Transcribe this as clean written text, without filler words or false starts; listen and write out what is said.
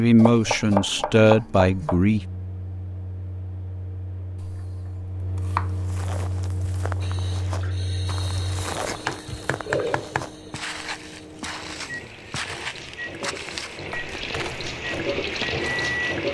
Emotions stirred by grief.